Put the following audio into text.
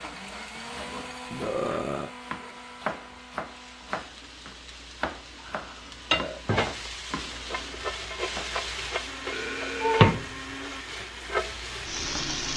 (no speech)